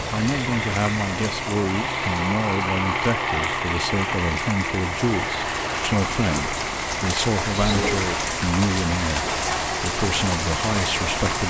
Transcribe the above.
I'm not going to have my guests worried, annoyed, or infected for the sake of a handful of jewels. It's no thing. The sort of amateur millionaire, a person of the highest respectability